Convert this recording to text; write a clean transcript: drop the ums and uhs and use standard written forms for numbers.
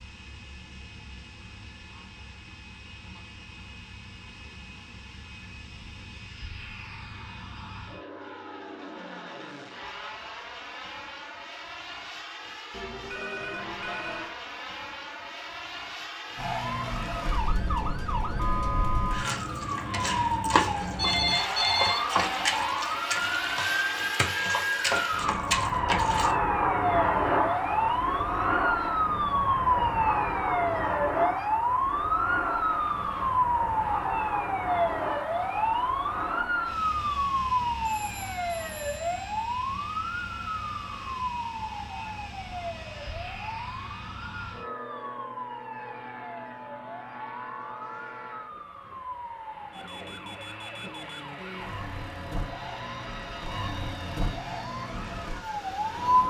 (no speech)